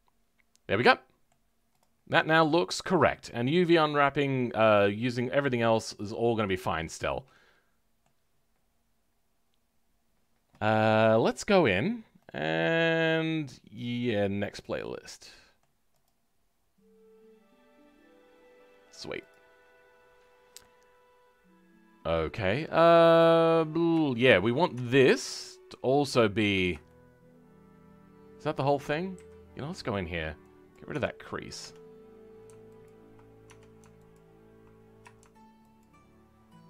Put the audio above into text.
There we go. That now looks correct. And UV unwrapping, using everything else is all going to be fine still. Let's go in. And yeah, next playlist. Sweet. Okay. Yeah, we want this to also be... Is that the whole thing? You know, let's go in here. Get rid of that crease.